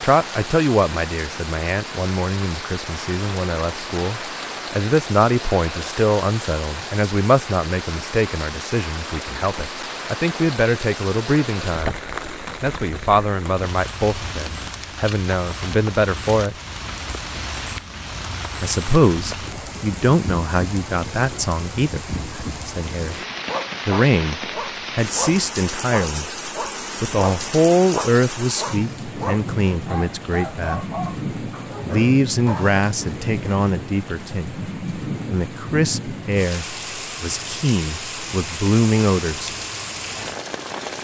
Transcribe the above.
"Trot, I tell you what, my dear," said my aunt one morning in the Christmas season when I left school, "as this knotty point is still unsettled, and as we must not make a mistake in our decision if we can help it, I think we had better take a little breathing time." That's what your father and mother might both have been, heaven knows, and been the better for it. "I suppose you don't know how you got that song either," said Harry. "The rain had ceased entirely, but the whole earth was sweet and clean from its great bath. Leaves and grass had taken on a deeper tint, and the crisp air was keen with blooming odors.